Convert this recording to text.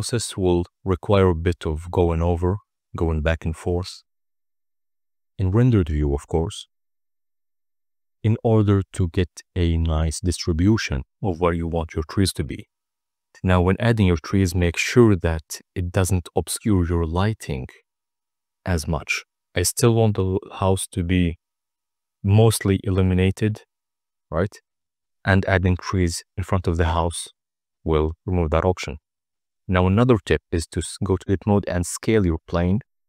process will require a bit of going back and forth, in rendered view of course, in order to get a nice distribution of where you want your trees to be. Now when adding your trees, make sure that it doesn't obscure your lighting as much. I still want the house to be mostly illuminated, right? And adding trees in front of the house will remove that option. Now another tip is to go to edit mode and scale your plane